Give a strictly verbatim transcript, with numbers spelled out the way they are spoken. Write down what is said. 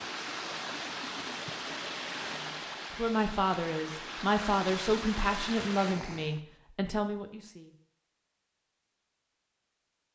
Where my father is, my father so compassionate and loving to me, and tell me what you see."